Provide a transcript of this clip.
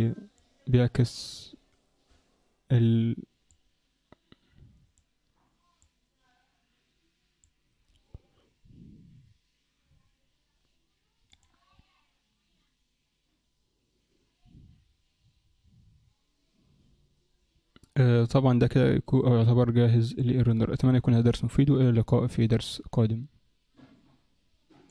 بيعكس طبعا ده كده يعتبر جاهز للرندر. اتمنى يكون هذا درس مفيد، والى اللقاء في درس قادم.